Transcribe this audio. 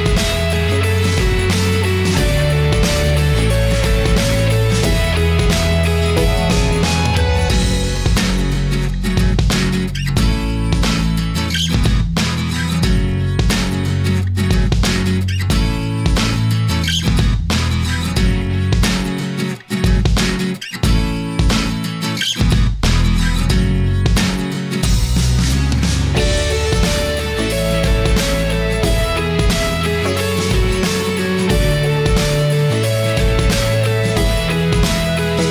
(no speech)